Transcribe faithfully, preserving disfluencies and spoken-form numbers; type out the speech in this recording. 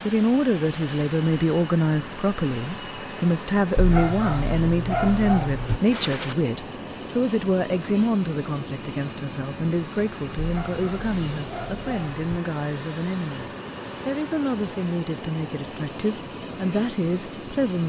But in order that his labour may be organised properly, he must have only one enemy to contend with, nature to wit, who as it were eggs him on to the conflict against herself and is grateful to him for overcoming her, a friend in the guise of an enemy. There is another thing needed to make it attractive, and that is pleasant.